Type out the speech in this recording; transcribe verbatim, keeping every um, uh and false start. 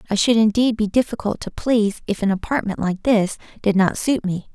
I should indeed be difficult to please if an apartment like this did not suit me.